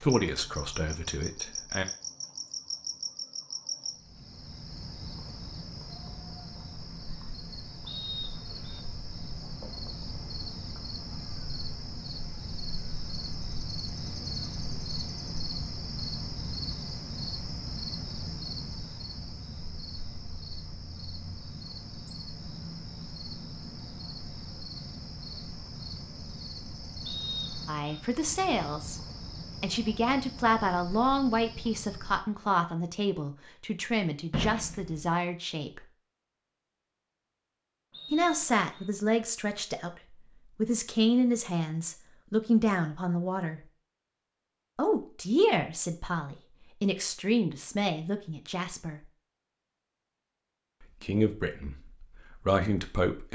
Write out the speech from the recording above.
Claudius crossed over to it and for the sails, and she began to flap out a long white piece of cotton cloth on the table to trim into just the desired shape. He now sat with his legs stretched out, with his cane in his hands, looking down upon the water. "Oh dear!" said Polly, in extreme dismay, looking at Jasper. King of Britain, writing to Pope